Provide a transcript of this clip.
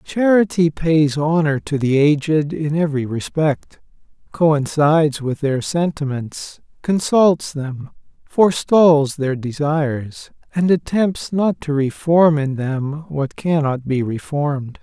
Charity pays honor to the aged in every respect, coincides with their sentiments, consults them, forestalls their desires, and attempts not to reform in them what cannot be reformed.